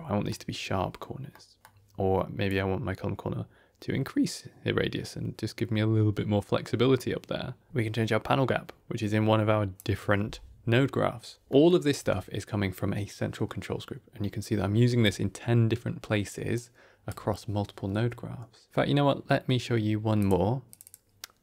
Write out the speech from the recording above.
I want these to be sharp corners. Or maybe I want my column corner to increase the radius and just give me a little bit more flexibility up there. We can change our panel gap, which is in one of our different node graphs. All of this stuff is coming from a central controls group. And you can see that I'm using this in 10 different places across multiple node graphs. In fact, you know what? Let me show you one more.